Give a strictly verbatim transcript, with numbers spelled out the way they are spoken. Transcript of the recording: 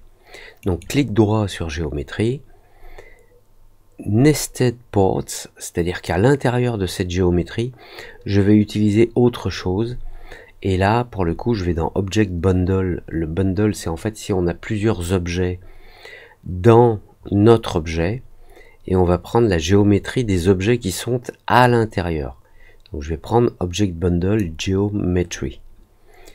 Donc clic droit sur géométrie, nested ports, c'est-à-dire qu'à l'intérieur de cette géométrie, je vais utiliser autre chose. Et là, pour le coup, je vais dans Object Bundle. Le bundle, c'est en fait si on a plusieurs objets dans notre objet, et on va prendre la géométrie des objets qui sont à l'intérieur. Donc je vais prendre Object Bundle Geometry.